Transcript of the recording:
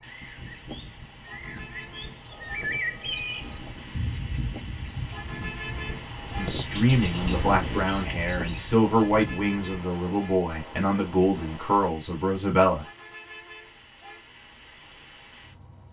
Streaming on the black-brown hair and silver-white wings of the little boy, and on the golden curls of Rosabella.